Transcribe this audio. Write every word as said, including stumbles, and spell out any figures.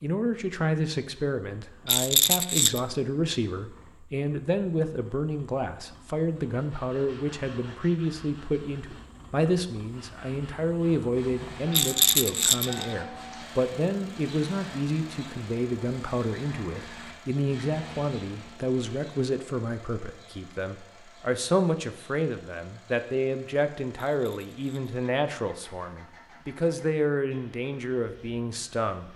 In order to try this experiment, I half exhausted a receiver, and then with a burning glass, fired the gunpowder which had been previously put into it. By this means, I entirely avoided any mixture of common air, but then it was not easy to convey the gunpowder into it in the exact quantity that was requisite for my purpose. Keep them are so much afraid of them that they object entirely even to natural swarming, because they are in danger of being stung.